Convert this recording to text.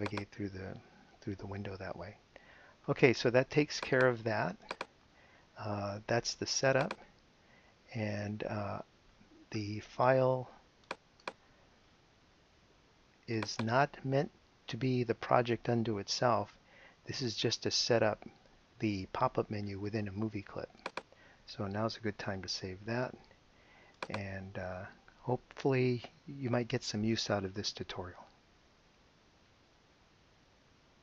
navigate through the window that way. Okay, so that takes care of that. That's the setup, and the file is not meant to be the project unto itself. This is just to set up the pop-up menu within a movie clip. So now's a good time to save that, and hopefully you might get some use out of this tutorial.